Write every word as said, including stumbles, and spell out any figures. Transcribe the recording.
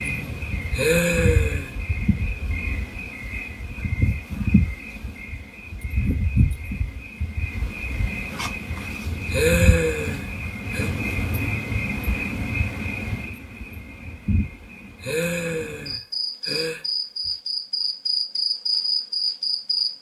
(no speech)